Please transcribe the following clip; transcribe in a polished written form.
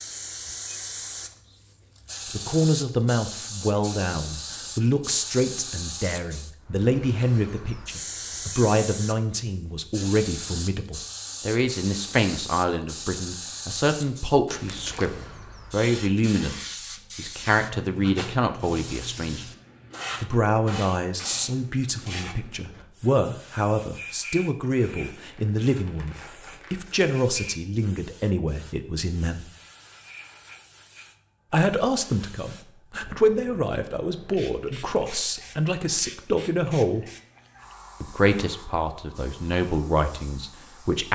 The corners of the mouth well down, the look straight and daring. The Lady Henry of the picture, a bride of 19, was already formidable. There is in this famous island of Britain a certain paltry scribble, very voluminous, whose character the reader cannot wholly be a stranger. The brow and eyes, so beautiful in the picture, were, however, still agreeable in the living woman. If generosity lingered anywhere, it was in them. I had asked them to come, but when they arrived I was bored and cross, and like a sick dog in a hole. The greatest part of those noble writings which